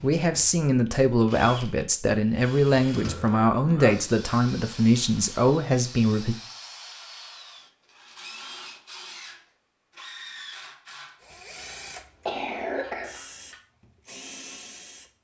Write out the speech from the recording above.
We have seen in the table of alphabets that in every language from our own day to the time of the Phoenicians, O has been repeated.